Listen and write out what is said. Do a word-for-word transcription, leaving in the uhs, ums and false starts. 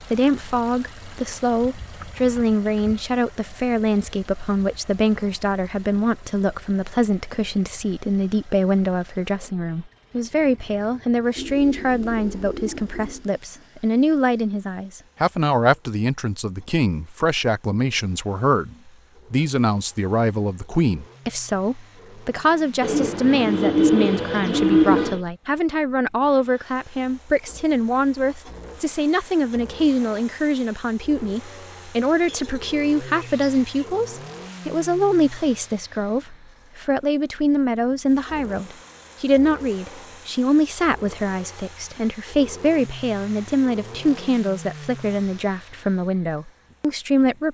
The damp fog, the slow, drizzling rain shut out the fair landscape upon which the banker's daughter had been wont to look from the pleasant cushioned seat in the deep bay window of her dressing-room. He was very pale, and there were strange hard lines about his compressed lips, and a new light in his eyes. Half an hour after the entrance of the king, fresh acclamations were heard. These announced the arrival of the queen. If so, the cause of justice demands that this man's crime should be brought to light. Haven't I run all over Clapham, Brixton, and Wandsworth, to say nothing of an occasional incursion upon Putney, in order to procure you half a dozen pupils? It was a lonely place, this grove, for it lay between the meadows and the high road. She did not read. She only sat with her eyes fixed, and her face very pale in the dim light of two candles that flickered in the draught from the window. A streamlet